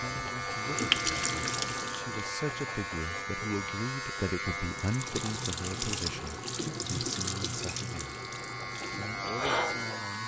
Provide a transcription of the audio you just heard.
She was such a figure that he agreed that it would be unfitting for her position to be seen in such a room, and ordered Simononi